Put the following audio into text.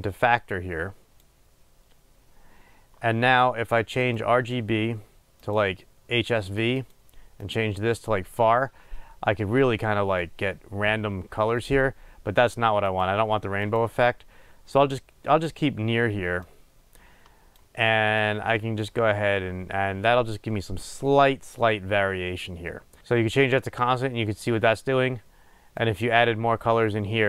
to factor here. And now if I change RGB to like HSV and change this to like far, I could really kind of like get random colors here, but that's not what I want. I don't want the rainbow effect. So I'll just keep near here, and I can just go ahead and that'll just give me some slight variation here. So you can change that to constant and you can see what that's doing. And if you added more colors in here,